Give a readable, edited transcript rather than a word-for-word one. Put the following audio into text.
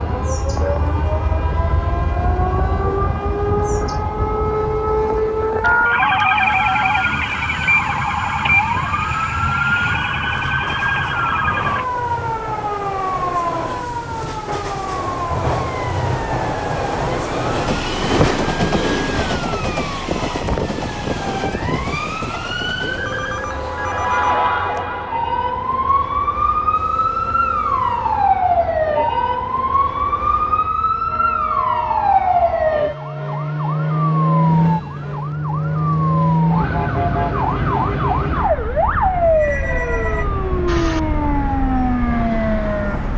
(no speech)